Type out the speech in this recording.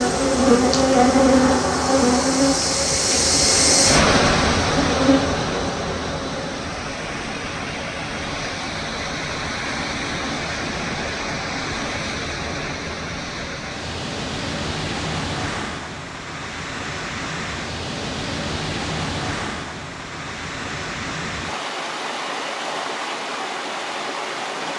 (no speech)